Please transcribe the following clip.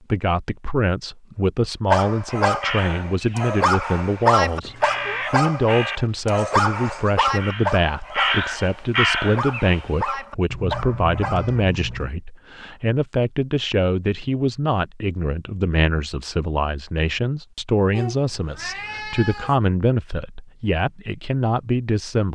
The Gothic prince, with a small and select train, was admitted within the walls. He indulged himself in the refreshment of the bath, accepted a splendid banquet, which was provided by the magistrate, and affected to show that he was not ignorant of the manners of civilized nations. Story in Zosimus, to the common benefit, yet it cannot be dissembled